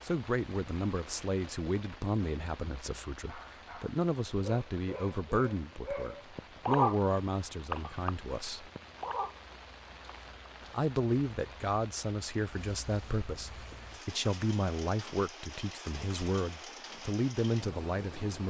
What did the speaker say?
So great were the number of slaves who waited upon the inhabitants of Phutra, that none of us was apt to be overburdened with work, nor were our masters unkind to us. I believe that God sent us here for just that purpose. It shall be my life work to teach them His word, to lead them into the light of His mercy,